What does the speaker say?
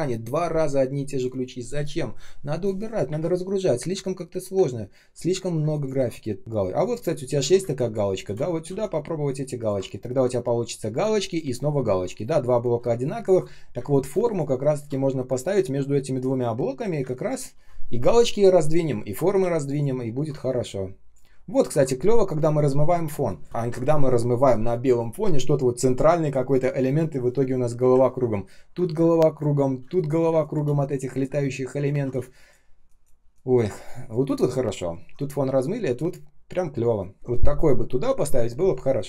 2 раза одни и те же ключи. Зачем? Надо убирать, надо разгружать. Слишком как-то сложно. Слишком много графики. А вот, кстати, у тебя же есть такая галочка. Да, вот сюда попробовать эти галочки. Тогда у тебя получится галочки и снова галочки. Да, 2 блока одинаковых. Так вот, форму как раз-таки можно поставить между этими 2 блоками. И как раз и галочки раздвинем, и формы раздвинем, и будет хорошо. Вот, кстати, клево, когда мы размываем фон. А когда мы размываем на белом фоне что-то вот центральный какой-то элемент, и в итоге у нас голова кругом. Тут голова кругом от этих летающих элементов. Ой, вот тут вот хорошо. Тут фон размыли, а тут прям клево. Вот такой бы туда поставить было бы хорошо.